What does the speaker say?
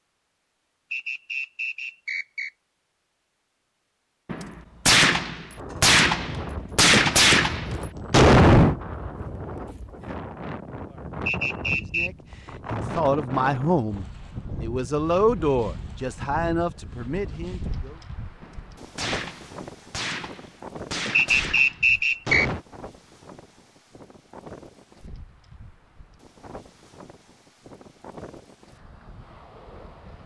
Nick, he thought of my home. It was a low door, just high enough to permit him to go.